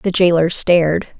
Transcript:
The jailer stared.